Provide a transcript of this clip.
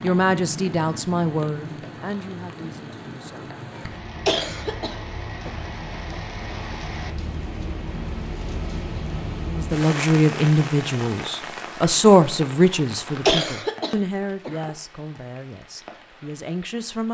Your Majesty doubts my word, and you have reason to do so. It is the luxury of individuals, a source of riches for the people. Inherit, yes, Colbert, yes. He is anxious for my